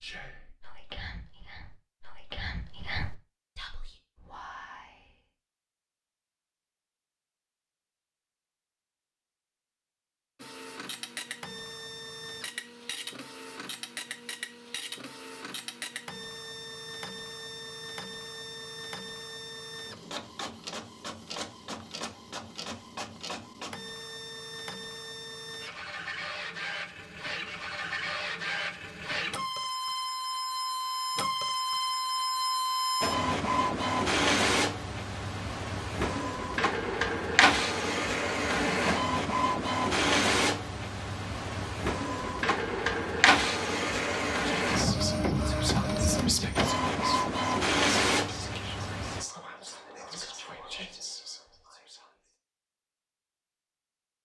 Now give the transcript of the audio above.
J. No, we can't. W. Y.